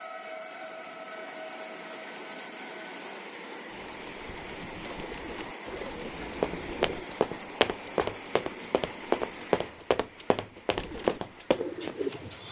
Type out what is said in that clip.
(no speech)